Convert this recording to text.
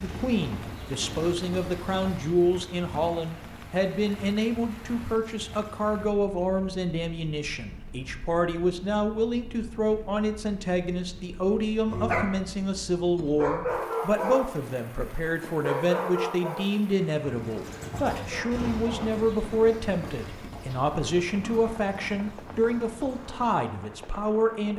The Queen, disposing of the crown jewels in Holland, had been enabled to purchase a cargo of arms and ammunition. Each party was now willing to throw on its antagonist the odium of commencing a civil war, but both of them prepared for an event which they deemed inevitable, but surely was never before attempted, in opposition to a faction during the full tide of its power and